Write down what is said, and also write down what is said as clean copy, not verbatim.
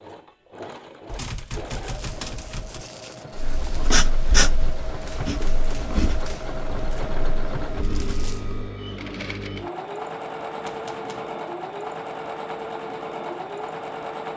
(no speech)